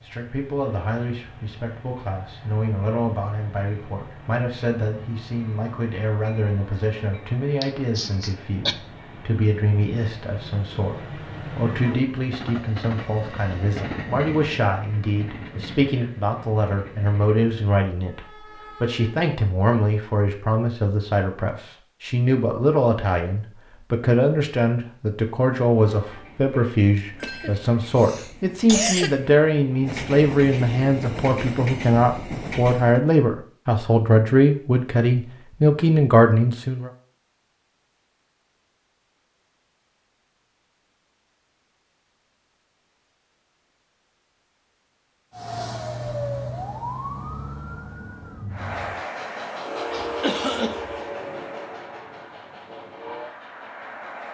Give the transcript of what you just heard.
Strict people of the highly respectable class, knowing a little about him by report, might have said that he seemed likely to err rather in the possession of too many ideas than too few, to be a dreamyist of some sort, or too deeply steeped in some false kind of ism. Marty was shy, indeed, of speaking about the letter and her motives in writing it, but she thanked him warmly for his promise of the cider press. She knew but little Italian, but could understand that the cordial was a febrifuge of some sort. It seems to me that dairying means slavery in the hands of poor people who cannot afford hired labor. Household drudgery, woodcutting, milking, and gardening soon